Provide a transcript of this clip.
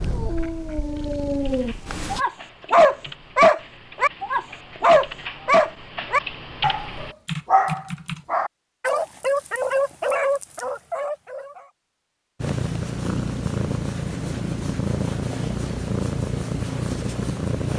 (no speech)